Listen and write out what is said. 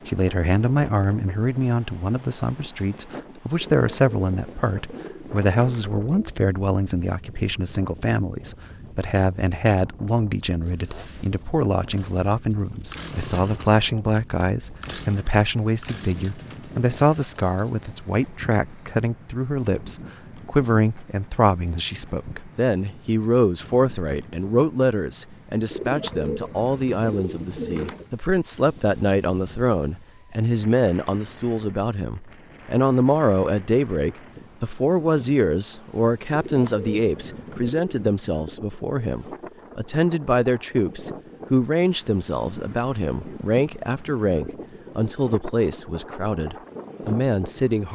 She laid her hand on my arm, and hurried me on to one of the sombre streets, of which there are several in that part, where the houses were once fair dwellings in the occupation of single families, but have and had long degenerated into poor lodgings let off in rooms. I saw the flashing black eyes, and the passion-wasted figure, and I saw the scar with its white track cutting through her lips, quivering and throbbing as she spoke. Then he rose forthright and wrote letters, and dispatched them to all the islands of the sea. The prince slept that night on the throne, and his men on the stools about him. And on the morrow at daybreak, the 4 wazirs, or captains of the apes, presented themselves before him, attended by their troops, who ranged themselves about him, rank after rank, until the place was crowded. A man sitting